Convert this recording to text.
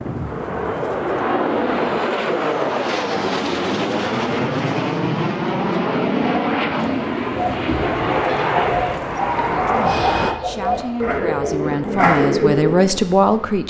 Shouting and carousing around fires where they roasted wild creatures.